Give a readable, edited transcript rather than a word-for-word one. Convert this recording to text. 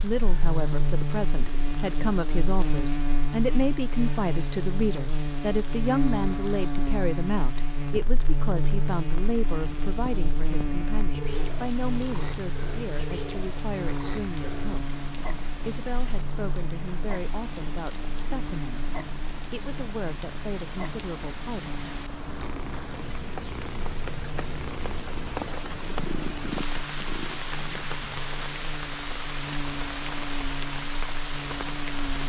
Little, however, for the present, had come of his offers, and it may be confided to the reader that if the young man delayed to carry them out, it was because he found the labor of providing for his companion by no means so severe as to require extraneous help. Isabel had spoken to him very often about specimens. It was a word that played a considerable part in it.